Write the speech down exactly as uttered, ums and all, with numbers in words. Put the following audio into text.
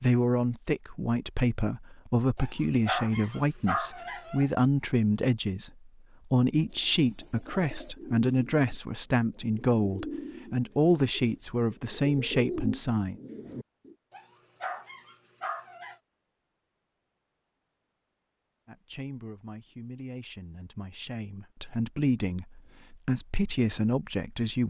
They were on thick white paper of a peculiar shade of whiteness, with untrimmed edges. On each sheet a crest and an address were stamped in gold, and all the sheets were of the same shape and size. That chamber of my humiliation and my shame and bleeding, as piteous an object as you